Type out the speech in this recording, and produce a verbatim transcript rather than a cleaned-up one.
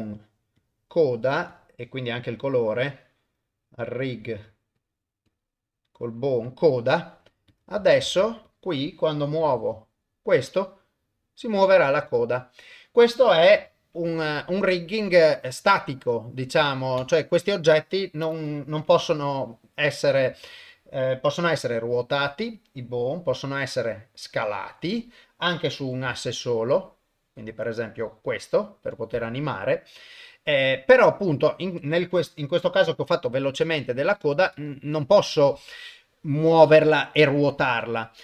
coda e quindi anche il colore al rig col bone coda. Adesso qui quando muovo questo si muoverà la coda. Questo è un, un rigging statico, diciamo, cioè questi oggetti non, non possono essere eh, possono essere ruotati, i bone possono essere scalati anche su un asse solo, quindi per esempio questo per poter animare. Eh, però appunto in, nel quest in questo caso che ho fatto velocemente della coda non posso muoverla e ruotarla.